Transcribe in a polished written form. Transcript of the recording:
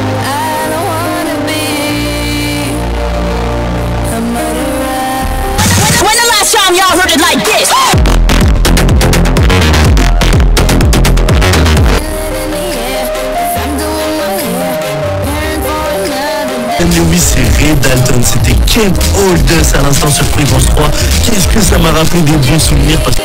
When the last time y'all heard it like this? Oui, c'est Ray Dalton, c'était Can't Hold Us à l'instant sur Fréquence 3. Qu'est-ce que ça m'a rappelé des vieux souvenirs parce que